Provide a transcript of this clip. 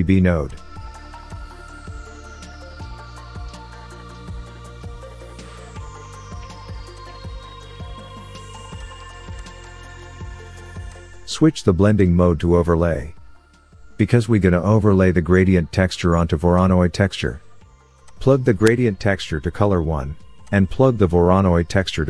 B node. Switch the blending mode to overlay. Because we're gonna overlay the gradient texture onto Voronoi texture. Plug the gradient texture to color 1, and plug the Voronoi texture to